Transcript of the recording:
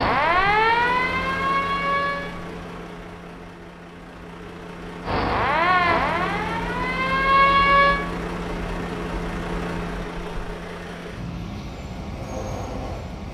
(no speech)